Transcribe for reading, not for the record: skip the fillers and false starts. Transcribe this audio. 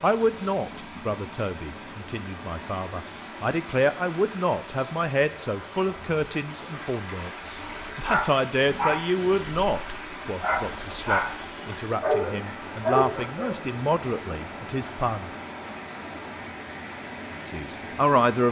"I would not, brother Toby," continued my father, "I declare I would not have my head so full of curtains and hornworks." "But I dare say you would not," quoth Dr. Slop, interrupting him, and laughing most immoderately at his pun. "Are either of